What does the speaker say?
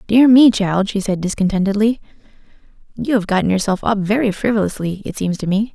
"Dear me, child," she said discontentedly. "You have gotten yourself up very frivolously, it seems to me.